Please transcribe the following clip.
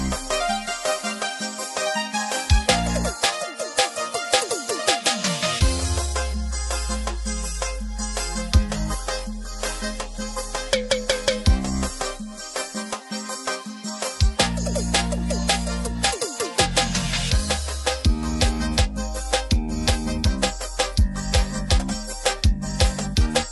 (no speech)